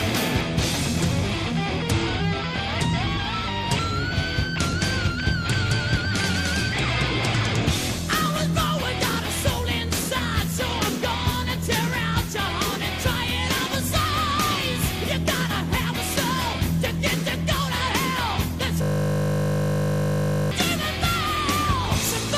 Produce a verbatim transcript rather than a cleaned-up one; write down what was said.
(no speech)